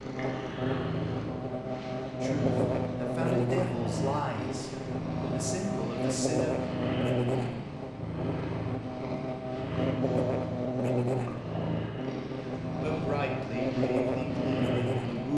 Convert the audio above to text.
Truth, the very devil's lies, the symbol of the sinner. Uprightly, bravely, clearly.